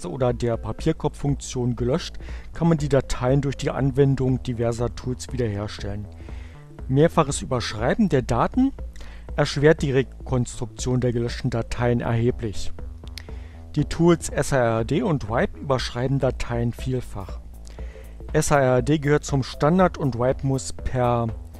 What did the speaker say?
oder der Papierkorb-Funktion gelöscht, kann man die Dateien durch die Anwendung diverser Tools wiederherstellen. Mehrfaches Überschreiben der Daten erschwert die Rekonstruktion der gelöschten Dateien erheblich. Die Tools SARD und Wipe überschreiben Dateien vielfach. SARD gehört zum Standard und Wipe muss per